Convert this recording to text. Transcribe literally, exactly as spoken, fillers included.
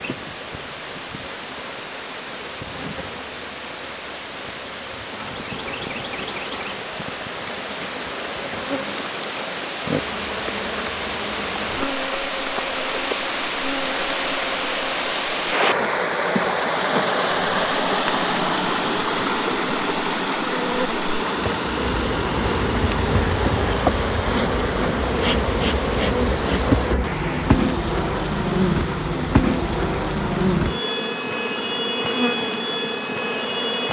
(no speech)